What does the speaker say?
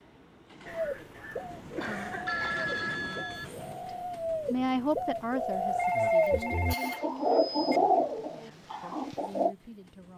May I hope that Arthur has succeeded in repeated to Rome?